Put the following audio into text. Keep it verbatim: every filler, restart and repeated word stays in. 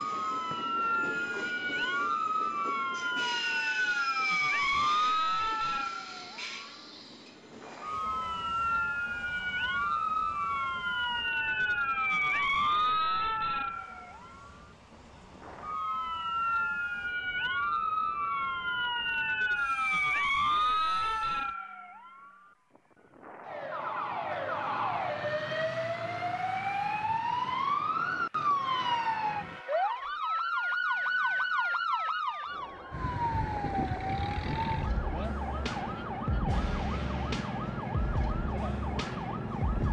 (no speech)